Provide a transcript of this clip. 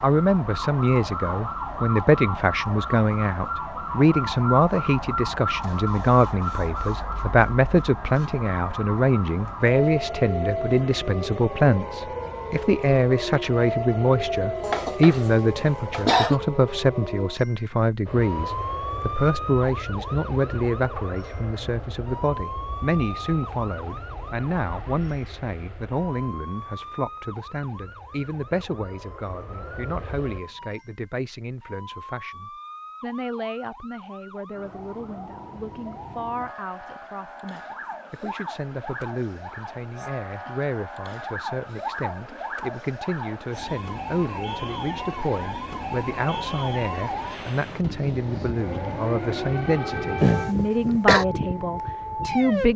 I remember some years ago, when the bedding fashion was going out, reading some rather heated discussions in the gardening papers about methods of planting out and arranging various tender but indispensable plants. If the air is saturated with moisture, even though the temperature is not above 70 or 75 degrees, the perspiration is not readily evaporated from the surface of the body. Many soon followed, and now one may say that all England has flocked to the standard. Even the better ways of gardening do not wholly escape the debasing influence of fashion. Then they lay up in the hay where there was a little window looking far out across the meadows. If we should send up a balloon containing air rarefied to a certain extent, it would continue to ascend only until it reached a point where the outside air and that contained in the balloon are of the same density. Knitting by a table, two big